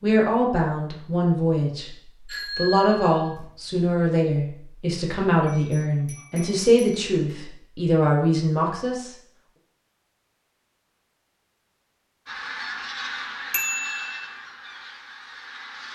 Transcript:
We are all bound one voyage. The lot of all, sooner or later, is to come out of the urn. And to say the truth, either our reason mocks us,